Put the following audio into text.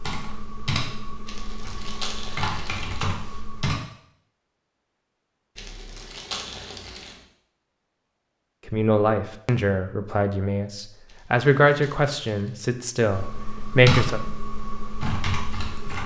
Communal life. Messenger, replied Eumaeus. As regards your question, sit still. Make yourself